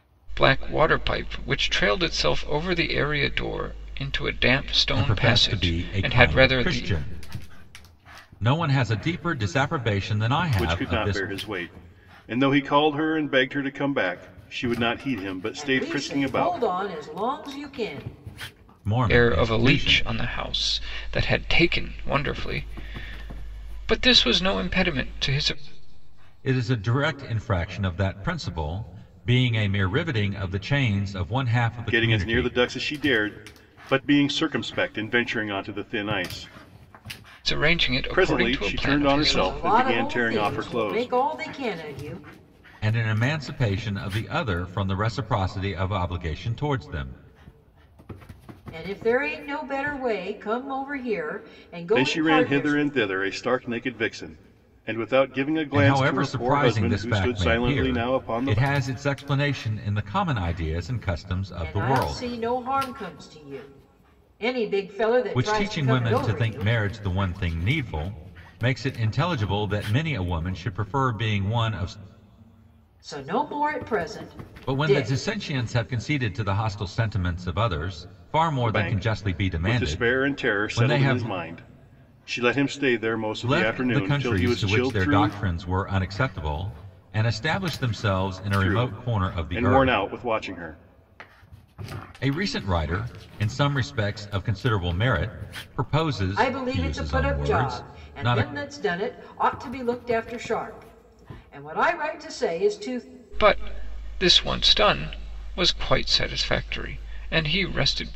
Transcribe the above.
black water pipe which trailed itself over the area door into a damp stone passage and had rather Christian. No one has a deeper disapprobation than I have. Which could not bear his weight. And though he called her and begged her to come back, she would not heed him, but stayed frisking about. Hold on as long as you can. Air of a leech on the house that had taken wonderfully. But this was no impediment to his... It is a direct infraction of that principle, being a mere riveting of the chains of one half of the community. Getting as near the ducks as she dared, but being circumspect in venturing onto the thin ice. It's arranging it according to a plan. Presently, she turned on herself and began tearing off her clothes. Make all they can of you. And an emancipation of the other from the reciprocity of obligation towards them. And if there ain't no better way, come over here and go. Then she ran hither and thither, a stark naked vixen, and without giving a glance to her poor husband, who stood silently now upon the... It has its explanation in the common ideas and customs of the world. I see no harm comes to you. Any big feller that which teaching women to think marriage the one thing needful makes it intelligible that many a woman should prefer being one of... So no more at present. But when the dissentients have conceded to the hostile sentiments of others, far more than can justly be demanded, with despair and terror settled in his mind, she let him stay there most of the afternoon until he was chilled to which their doctrines were unacceptable, and established themselves in a remote corner of the earth, and worn out with watching her. A recent writer, in some respects of considerable merit, proposes, I believe it's a put-up job, and them that's done it ought to be looked after sharp. And what I write to say is to... But this once done was quite satisfactory, and he rested